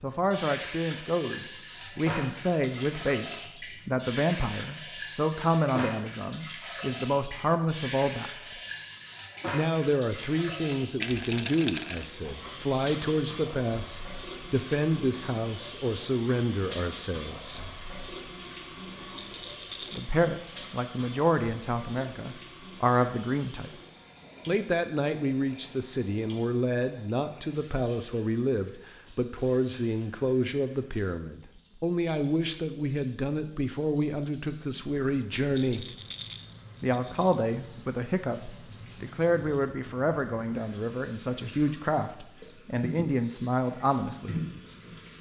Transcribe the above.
So far as our experience goes, we can say with Bates that the vampire, so common on the Amazon, is the most harmless of all bats. Now there are 3 things that we can do, I said. Fly towards the pass, defend this house, or surrender ourselves. The parrots, like the majority in South America, are of the green type. Late that night we reached the city and were led, not to the palace where we lived, but towards the enclosure of the pyramid. Only I wish that we had done it before we undertook this weary journey. The alcalde, with a hiccup, declared we would be forever going down the river in such a huge craft, and the Indians smiled ominously.